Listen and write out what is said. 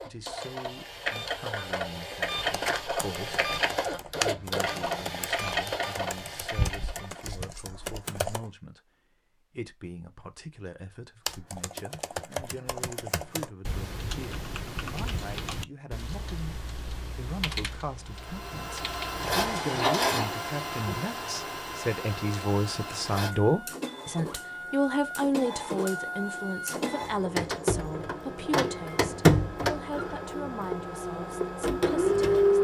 It is so entirely forced, even though service in Flora calls forth an acknowledgement, it being a particular effort of good nature, and generally the fruit of a direct deal. My way, you had a mocking, ironical cast of countenance. Please go with me to Captain Max, said Etty's voice at the side door. Listen, you will have only to follow the influence of an elevated soul, a pure taste. You'll have but to remind yourselves that simplicity